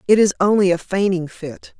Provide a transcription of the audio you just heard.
It is only a fainting fit.